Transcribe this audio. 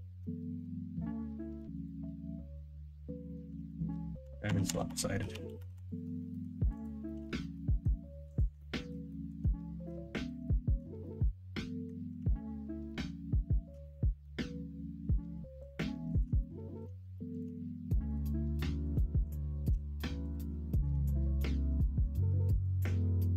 Diamond's lopsided.